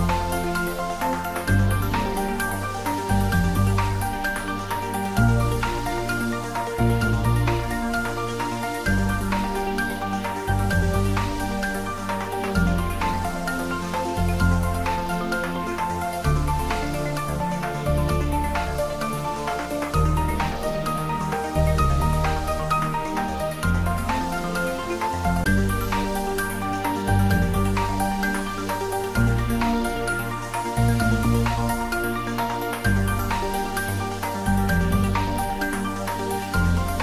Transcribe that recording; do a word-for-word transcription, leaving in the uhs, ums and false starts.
(no speech)